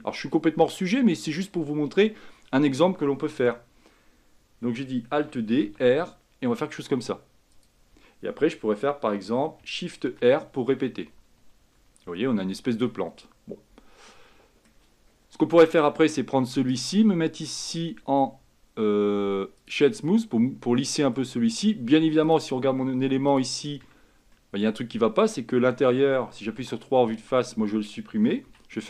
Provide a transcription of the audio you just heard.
Alors je suis complètement hors sujet, mais c'est juste pour vous montrer un exemple que l'on peut faire. Donc j'ai dit Alt D, R, et on va faire quelque chose comme ça. Et après je pourrais faire par exemple Shift R pour répéter. Vous voyez, on a une espèce de plante. Bon. Ce qu'on pourrait faire après, c'est prendre celui-ci, me mettre ici en Shade Smooth pour lisser un peu celui-ci. Bien évidemment, si on regarde mon élément ici, il y a un truc qui ne va pas, c'est que l'intérieur, si j'appuie sur 3 en vue de face, moi je vais le supprimer. Je vais